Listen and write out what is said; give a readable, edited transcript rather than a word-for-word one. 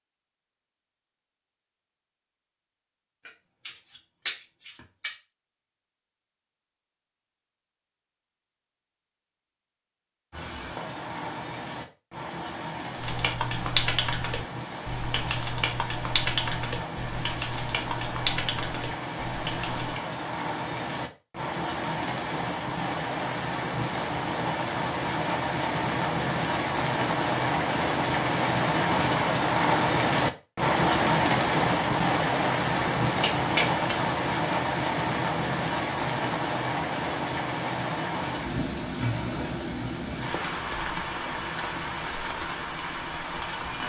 (no speech)